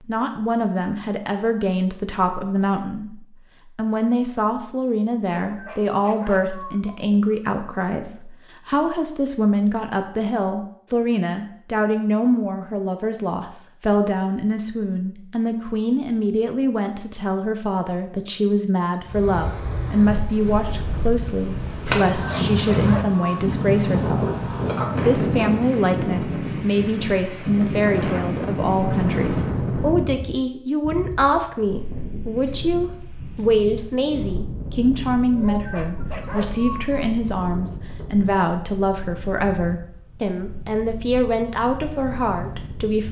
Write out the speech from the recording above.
Not one of them had ever gained the top of the mountain, and when they saw Florina there they all burst into angry outcries. "How has this woman got up the hill?" Florina, doubting no more her lover's loss, fell down in a swoon, and the queen immediately went to tell her father that she was mad for love, and must be watched closely lest she should in some way disgrace herself. This family likeness may be traced in the fairy tales of all countries. "Oh, Dickie, you wouldn't ask me, would you?" wailed Maisie. King Charming met her, received her in his arms, and vowed to love her forever. And the fear went out of her heart to be